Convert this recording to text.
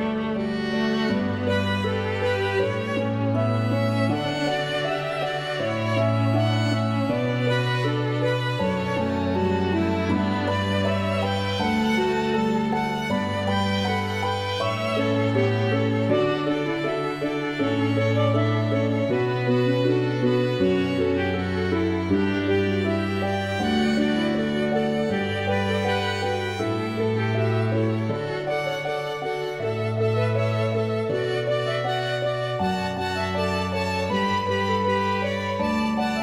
(no speech)